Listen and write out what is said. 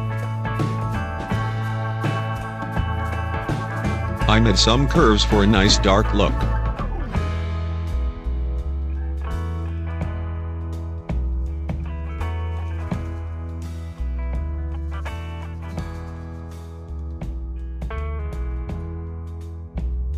I made some curves for a nice dark look.